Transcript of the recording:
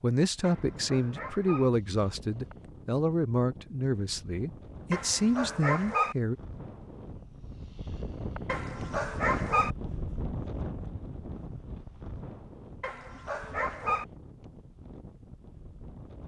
When this topic seemed pretty well exhausted, Ella remarked nervously, "It seems then, Harry..."